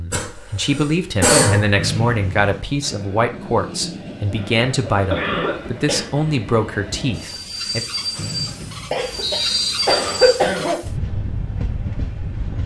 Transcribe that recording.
And she believed him, and the next morning got a piece of white quartz and began to bite on it, but this only broke her teeth.